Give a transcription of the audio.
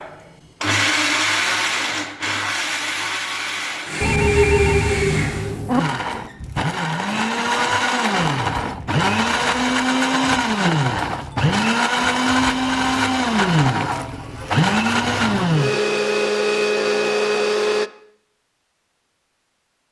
(no speech)